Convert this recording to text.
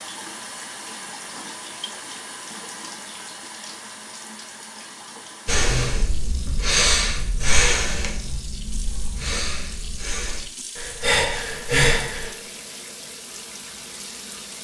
(no speech)